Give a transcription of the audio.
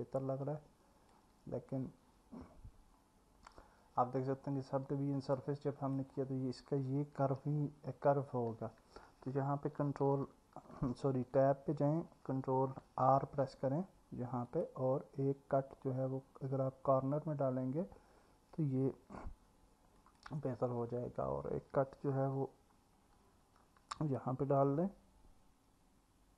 बेहतर लग रहा है। लेकिन आप देख सकते हैं कि सब डिवीजन सरफेस जब हमने किया तो ये इसका ये कर्व होगा। तो यहाँ पे टैब पे जाएं, कंट्रोल R प्रेस करें यहाँ पे, और एक कट जो है वो अगर आप कॉर्नर में डालेंगे तो ये बेहतर हो जाएगा। और एक कट जो है वो यहाँ पे डाल दें